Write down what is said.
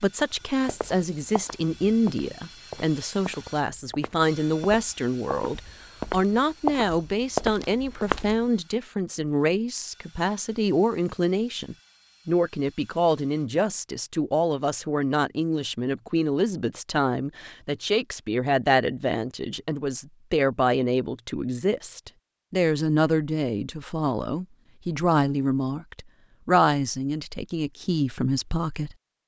But such castes as exist in India, and the social classes we find in the Western world, are not now based on any profound difference in race, capacity, or inclination. Nor can it be called an injustice to all of us who are not Englishmen of Queen Elizabeth's time that Shakespeare had that advantage and was thereby enabled to exist. "There's another day to follow," he dryly remarked, rising and taking a key from his pocket.